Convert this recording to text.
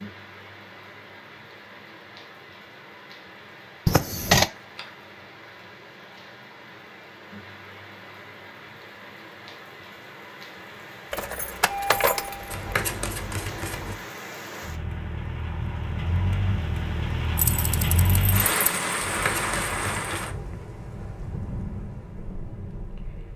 (no speech)